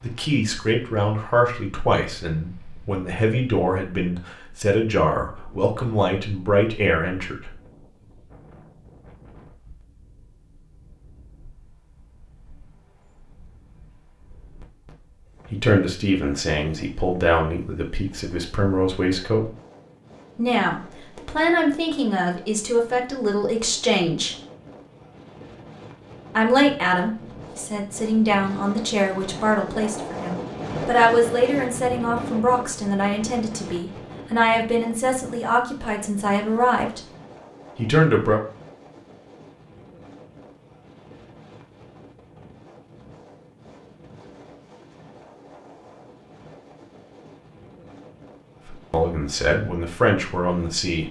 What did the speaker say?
The key scraped round harshly twice, and when the heavy door had been set ajar, welcome light and bright air entered. He turned to Stephen, saying as he pulled down neatly the peaks of his primrose waistcoat, "Now, the plan I'm thinking of is to effect a little exchange." "I'm late, Adam," he said, sitting down on the chair which Bartle placed for him. "But I was later in setting off from Broxton than I intended to be, and I have been incessantly occupied since I have arrived." He turned abruptly. Mulligan said, when the French were on the sea.